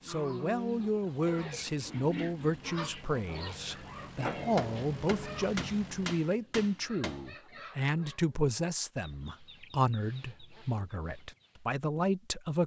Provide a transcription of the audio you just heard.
So well your words his noble virtues praise, that all both judge you to relate them true, and to possess them, honoured Margaret. By the light of a